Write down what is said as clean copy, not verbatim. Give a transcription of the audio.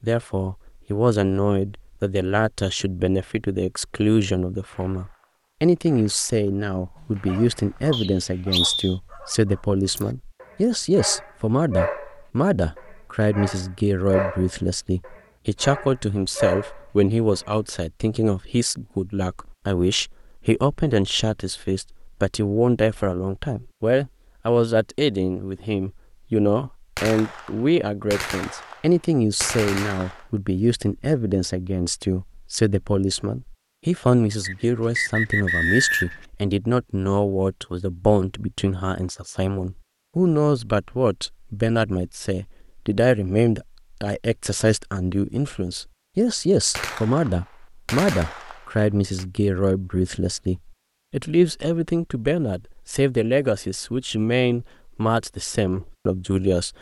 Therefore, he was annoyed that the latter should benefit to the exclusion of the former. "Anything you say now would be used in evidence against you," said the policeman. Yes, for murder." "Murder," cried Mrs. Gilroy breathlessly. He chuckled to himself when he was outside thinking of his good luck. "I wish." He opened and shut his fist, "but he won't die for a long time." "Well, I was at Eden with him, you know, and we are great friends." "Anything you say now would be used in evidence against you," said the policeman. He found Mrs. Gilroy something of a mystery and did not know what was the bond between her and Sir Simon. Who knows but what Bernard might say? Did I remain that I exercised undue influence? Yes, for murder." "Murder," cried Mrs. Gilroy breathlessly. "It leaves everything to Bernard, save the legacies which remain much the same of Julius.